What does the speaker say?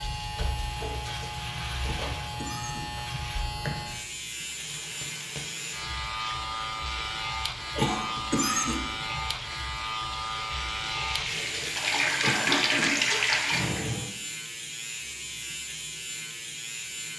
(no speech)